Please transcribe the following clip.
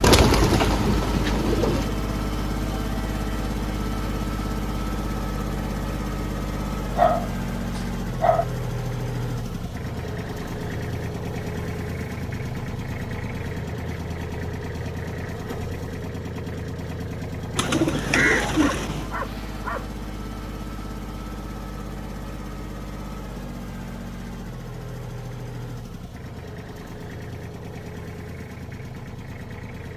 (no speech)